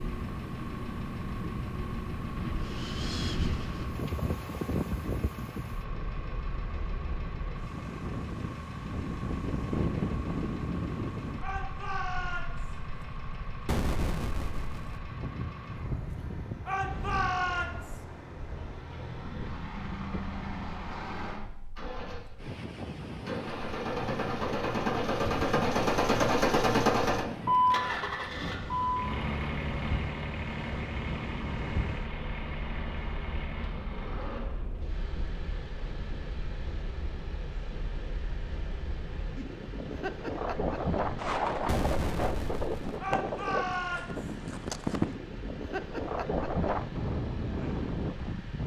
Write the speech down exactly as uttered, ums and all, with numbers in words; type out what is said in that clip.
(no speech)